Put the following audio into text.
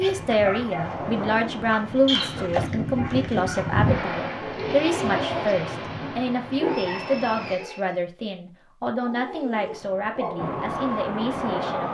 Serious diarrhea, with large brown fluid stools and complete loss of appetite. There is much thirst, and in a few days the dog gets rather thin, although nothing like so rapidly as in the emaciation of